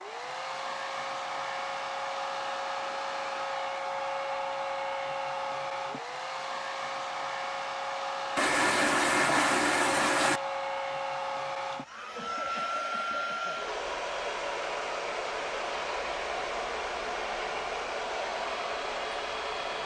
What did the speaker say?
(no speech)